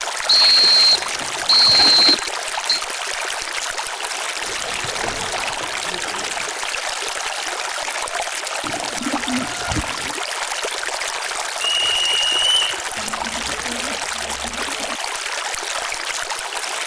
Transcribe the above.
(no speech)